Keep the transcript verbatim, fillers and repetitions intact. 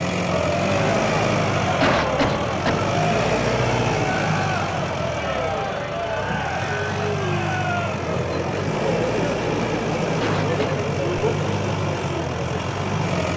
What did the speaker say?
(no speech)